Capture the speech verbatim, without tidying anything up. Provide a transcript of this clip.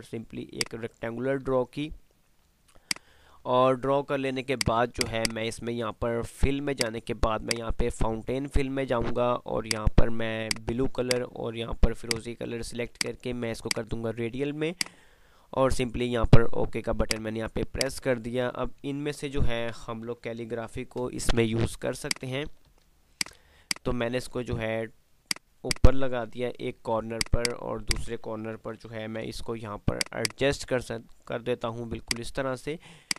Simply एक rectangular draw की और ड्रॉ कर लेने के बाद जो है मैं इसमें यहाँ पर फिल में जाने के बाद मैं यहाँ पे फाउंटेन फिल में जाऊँगा और यहाँ पर मैं ब्लू कलर और यहाँ पर फिरोज़ी कलर सिलेक्ट करके मैं इसको कर दूँगा रेडियल में और सिंपली यहाँ पर ओके का बटन मैंने यहाँ पे प्रेस कर दिया। अब इनमें से जो है हम लोग कैलीग्राफी को इसमें यूज़ कर सकते हैं, तो मैंने इसको जो है ऊपर लगा दिया एक कॉर्नर पर और दूसरे कॉर्नर पर जो है मैं इसको यहाँ पर एडजस्ट कर सक कर देता हूँ बिल्कुल इस तरह से।